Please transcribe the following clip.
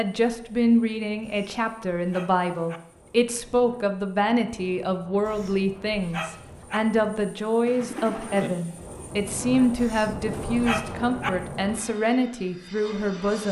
I had just been reading a chapter in the Bible. It spoke of the vanity of worldly things and of the joys of heaven. It seemed to have diffused comfort and serenity through her bosom.